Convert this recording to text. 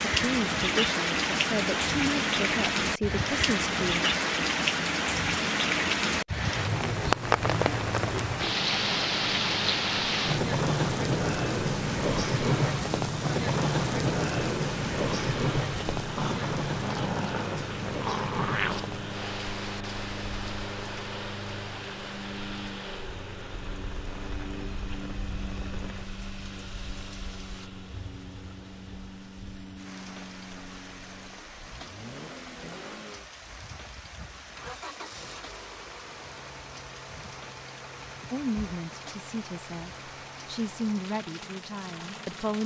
Change positions so that she might look up to see the Christmas tree. All movement to seat herself. She seemed ready to retire, but followed